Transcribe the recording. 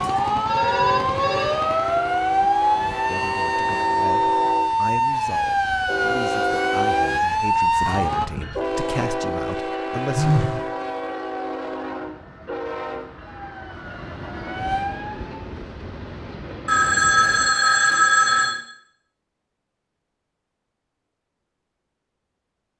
To cast you out, unless you...